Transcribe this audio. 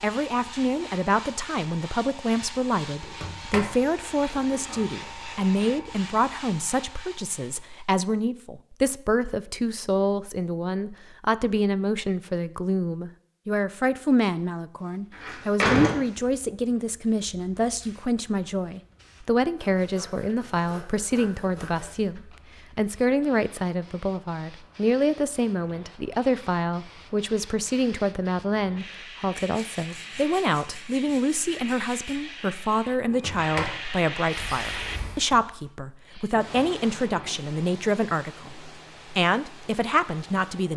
Every afternoon, at about the time when the public lamps were lighted, they fared forth on this duty, and made and brought home such purchases as were needful. This birth of two souls into one ought to be an emotion for the gloom. You are a frightful man, Malicorne. I was going to rejoice at getting this commission, and thus you quench my joy. The wedding carriages were in the file, proceeding toward the Bastille, and skirting the right side of the boulevard. Nearly at the same moment, the other file, which was proceeding toward the Madeleine, halted also. They went out, leaving Lucy and her husband, her father, and the child by a bright fire. The shopkeeper, without any introduction in the nature of an article, and, if it happened not to be the